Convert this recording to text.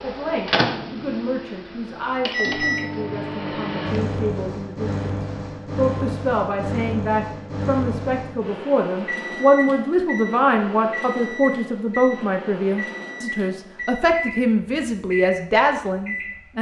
At length, the good merchant, whose eyes were principally resting upon the green tables in the distance, broke the spell by saying that, from the spectacle before them, one would little divine what other quarters of the boat might reveal. Visitors affected him visibly as dazzling,